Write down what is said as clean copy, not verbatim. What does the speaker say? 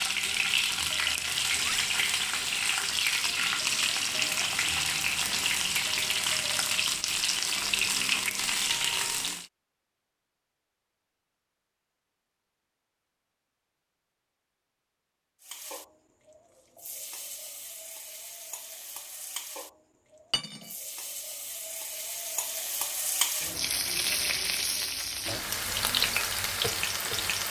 (no speech)